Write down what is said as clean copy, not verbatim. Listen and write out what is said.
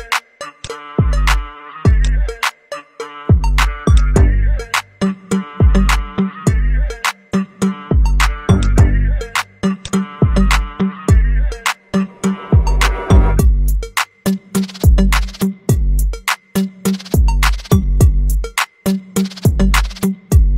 (no speech)